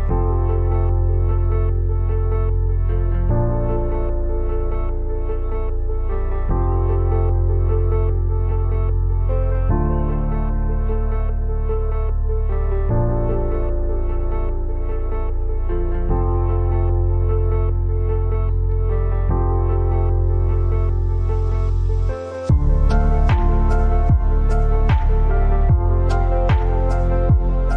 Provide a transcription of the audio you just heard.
(no speech)